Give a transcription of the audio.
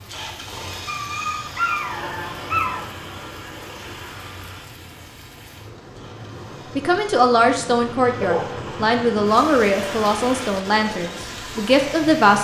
We come into a large stone courtyard, lined with a long array of colossal stone lanterns, the gift of the vast